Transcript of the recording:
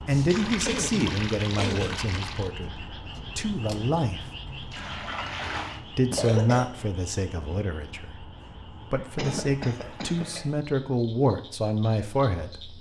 And did he succeed in getting my words in his portrait? To the life. Did so not for the sake of literature, but for the sake of 2 symmetrical warts on my forehead.